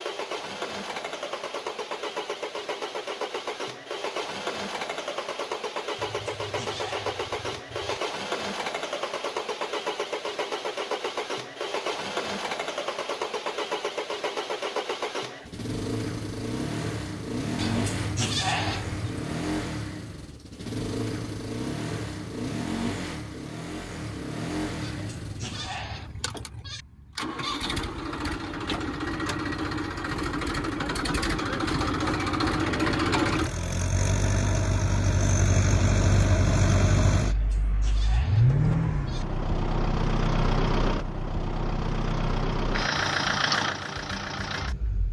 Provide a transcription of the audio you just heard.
(no speech)